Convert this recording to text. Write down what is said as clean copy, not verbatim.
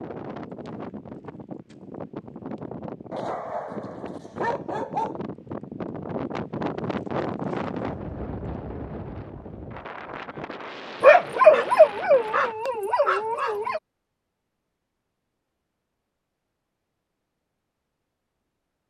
(no speech)